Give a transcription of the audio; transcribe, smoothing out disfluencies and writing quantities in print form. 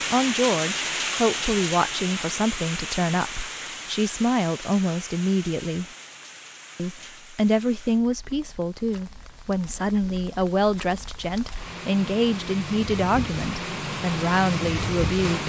On George, hopefully watching for something to turn up, she smiled almost immediately. And everything was peaceful, too, when suddenly a well-dressed gent engaged in heated argument, and roundly to abuse